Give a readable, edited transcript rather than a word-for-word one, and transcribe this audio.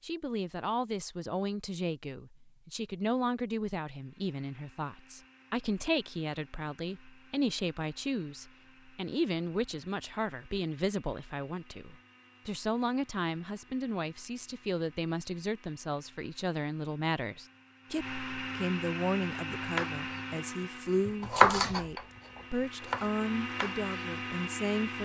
She believed that all this was owing to Jaegu, and she could no longer do without him, even in her thoughts. "I can take," he added proudly, "any shape I choose, and even, which is much harder, be invisible if I want to." After so long a time, husband and wife ceased to feel that they must exert themselves for each other in little matters. "Kip!" came the warning of the cardinal as he flew to his mate, perched on the dogwood and sang for